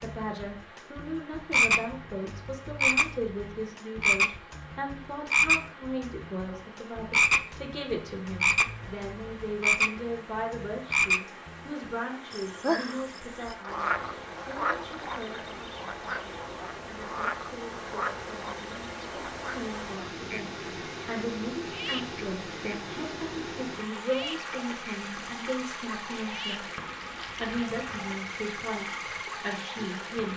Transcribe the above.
The pageant, who knew nothing about boats, was delighted with his new boat, and thought how kind it was of the rabbit to give it to him. Then, as they went by the birch tree, whose branches almost hid their eyes, the merchant heard how the captain talked, and the sailor spoke of their having just seen that event. And a minute after the head of the company rose from his hammock and they sat in a hut, and he recognized his wife, and she him.